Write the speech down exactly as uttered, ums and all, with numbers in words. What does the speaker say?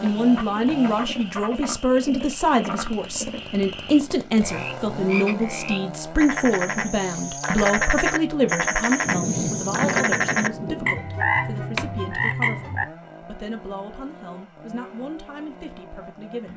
In one blinding rush he drove his spurs into the sides of his horse, and in instant answer felt the noble steed spring forward with a bound. The blow perfectly delivered upon the helm was of all others the most difficult for the recipient to recover from, but then a blow upon the helm was not one time in fifty perfectly given.